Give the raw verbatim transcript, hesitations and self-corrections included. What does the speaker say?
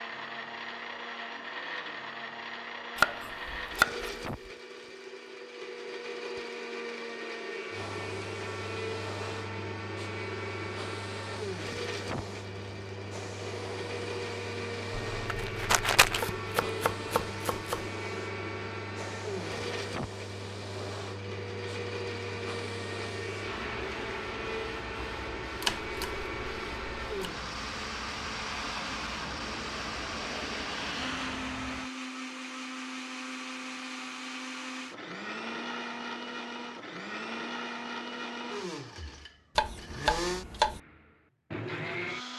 (no speech)